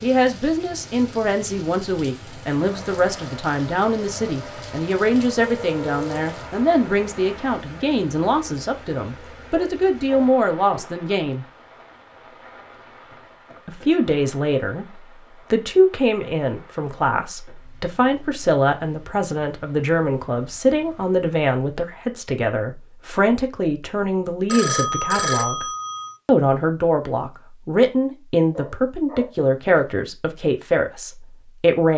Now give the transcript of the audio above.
He has business in Forensi once a week and lives the rest of the time down in the city, and he arranges everything down there and then brings the account of gains and losses up to them. But it's a good deal more loss than gain. A few days later, the two came in from class to find Priscilla and the president of the German club sitting on the divan with their heads together, frantically turning the leaves of the catalogue. A note on her door block, written in the perpendicular characters of Kate Ferris. It ran,